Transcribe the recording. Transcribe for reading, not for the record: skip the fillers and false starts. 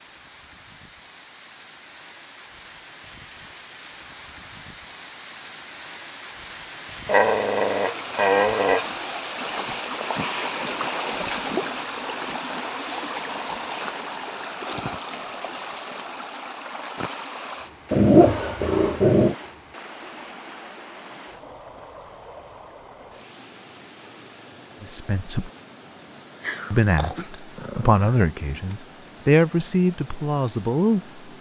Been asked. Upon other occasions, they have received plausible